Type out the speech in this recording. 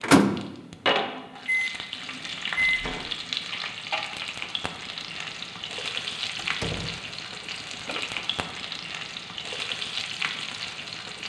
(no speech)